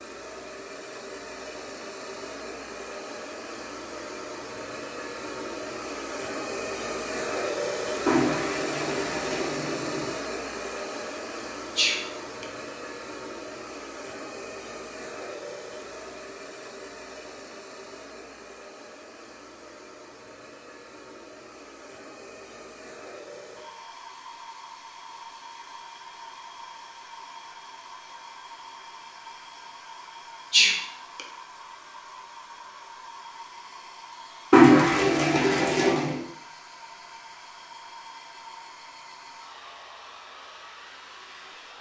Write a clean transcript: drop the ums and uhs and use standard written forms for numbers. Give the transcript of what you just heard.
(no speech)